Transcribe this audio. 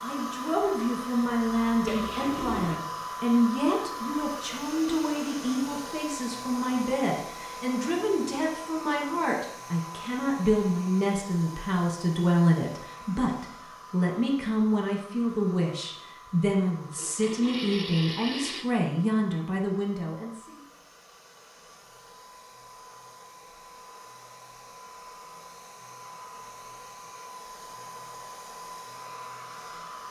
I drove you from my land and empire, and yet you have charmed away the evil faces from my bed, and driven death from my heart. I cannot build my nest in the palace to dwell in it, but let me come when I feel the wish. Then I will sit in the evening on the spray yonder by the window and see.